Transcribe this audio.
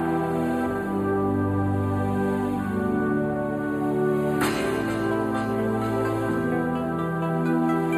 (no speech)